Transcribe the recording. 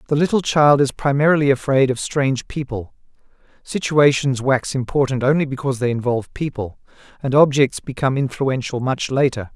The little child is primarily afraid of strange people. Situations wax important only because they involve people, and objects become influential much later.